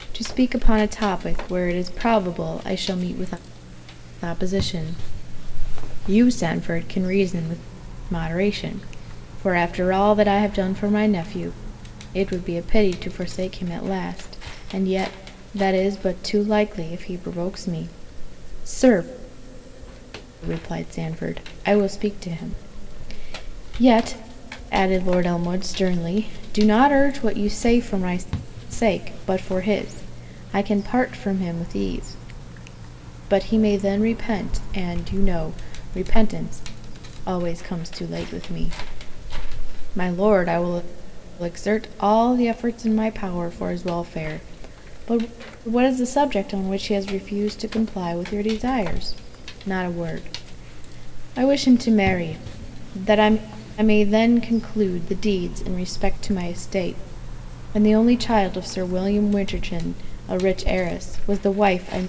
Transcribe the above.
to speak upon a topic where it is probable I shall meet with opposition. You, Sandford, can reason with moderation, for after all that I have done for my nephew, it would be a pity to forsake him at last, and yet that is but too likely if he provokes me." "Sir," replied Sandford, "I will speak to him." "Yet," added Lord Elmwood sternly, "do not urge what you say for my sake, but for his. I can part from him with ease. But he may then repent, and, you know, repentance always comes too late with me." "My lord, I will exert all the efforts in my power for his welfare. But what is the subject on which he has refused to comply with your desires?" "Not a word." "I wish him to marry, that I may then conclude the deeds in respect to my estate. And the only child of Sir William Winterton, a rich heiress, was the wife I